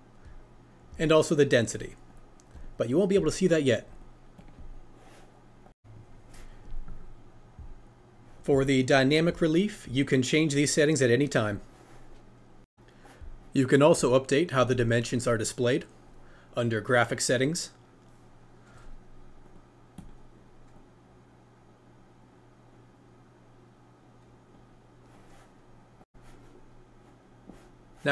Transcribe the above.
and also the density. But you won't be able to see that yet. For the dynamic relief, you can change these settings at any time. You can also update how the dimensions are displayed under graphic settings.